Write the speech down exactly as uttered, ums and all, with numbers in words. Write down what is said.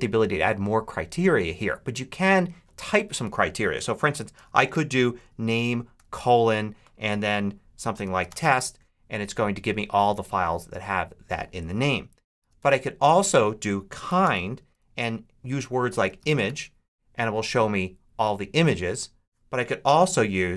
the ability to add more criteria here. But you can type some criteria. So for instance I could do name colon and then something like test, and it's going to give me all the files that have that in the name. But I could also do kind and use words like image and it will show me all the images. But I could also use